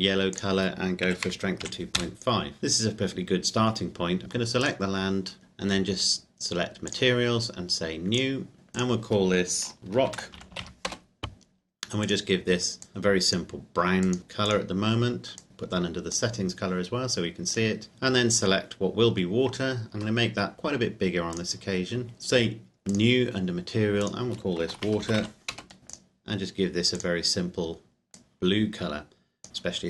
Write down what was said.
yellow colour and go for strength of 2.5. This is a perfectly good starting point. I'm going to select the land and then just select materials and say new, and we'll call this rock, and we'll just give this a very simple brown colour at the moment. Put that into the settings colour as well so we can see it, and then select what will be water. I'm going to make that quite a bit bigger on this occasion. Say new under material, and we'll call this water, and just give this a very simple blue colour, especially